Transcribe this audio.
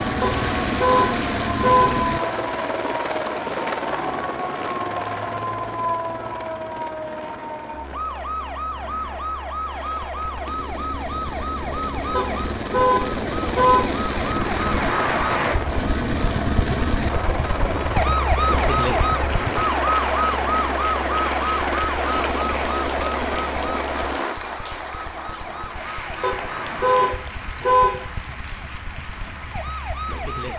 Let's take a look.